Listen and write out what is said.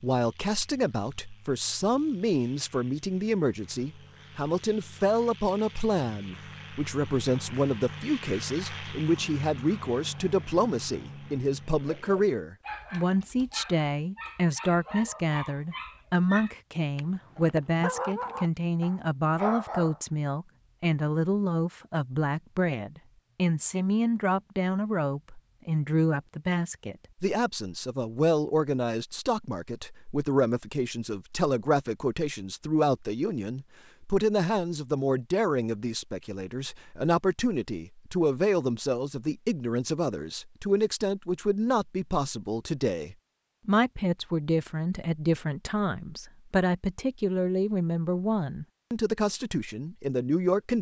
While casting about for some means for meeting the emergency, Hamilton fell upon a plan which represents one of the few cases in which he had recourse to diplomacy in his public career. Once each day, as darkness gathered, a monk came with a basket containing a bottle of goat's milk and a little loaf of black bread, and Simeon dropped down a rope and drew up the basket. The absence of a well-organized stock market, with the ramifications of telegraphic quotations throughout the Union, put in the hands of the more daring of these speculators an opportunity to avail themselves of the ignorance of others to an extent which would not be possible today. My pets were different at different times, but I particularly remember one. To the Constitution in the New York Convention